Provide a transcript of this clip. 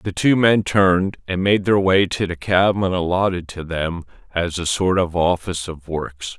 The two men turned and made their way to the cabin allotted to them as a sort of office of works.